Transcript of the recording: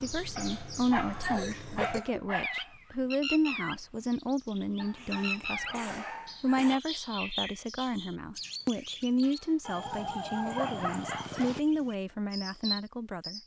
The person, owner or tenant, I forget which, who lived in the house was an old woman named Doña Pascuala, whom I never saw without a cigar in her mouth, which he amused himself by teaching the little ones, smoothing the way for my mathematical brother,